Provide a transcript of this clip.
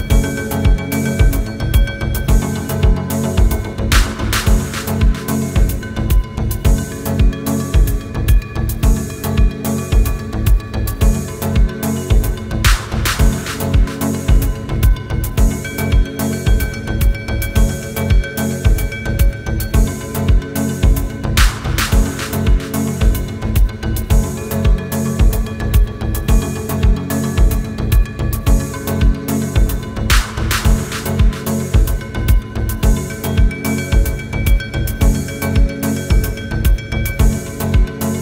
(no speech)